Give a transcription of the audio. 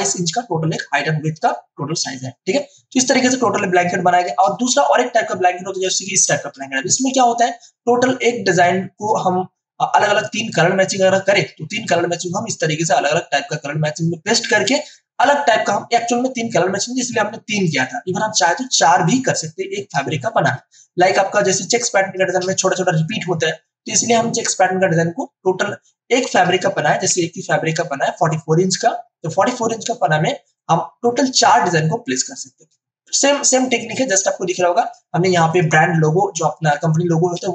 22 inch का total एक height and width का टोटल साइज है, ठीक है। तो इस तरीके से टोटल ब्लैंकेट बनाया गया। और दूसरा और एक टाइप का ब्लैंकेट होता है जैसे कि इस टाइप का ब्लैंकेट, इसमें क्या होता है टोटल एक डिजाइन को हम अलग अलग 3 कलर मैचिंग अगर करें तो 3 कलर मैचिंग हम इस तरीके से अलग अलग टाइप का कलर मैचिंग में पेस्ट करके अलग टाइप का हम एक्चुअल में 3 कलर मैचिंग इसलिए हमने 3 किया था, इवन हम चाहे तो 4 भी कर सकते हैं एक फैब्रिक का बनाना। लाइक आपका जैसे चेक्स पैटर्न का डिजाइन में छोटा छोटा रिपीट होता है तो इसलिए हम चेक्स पैटर्न का डिजाइन को टोटल एक फैब्रिक का बनाए, जैसे एक ही फैब्रिक का बनाए 44 इंच का, तो 44 इंच का पना में हम टोटल 4 डिजाइन को प्लेस कर सकते हैं। सेम टेक्निक है, जस्ट आपको दिख रहा होगा हमने यहाँ पे ब्रांड लोगो जो अपना कंपनी लोगो होता है